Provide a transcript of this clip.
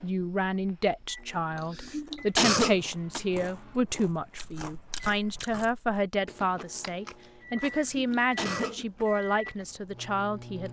You ran in debt, child. The temptations here were too much for you. Kind to her for her dead father's sake, and because he imagined that she bore a likeness to the child he had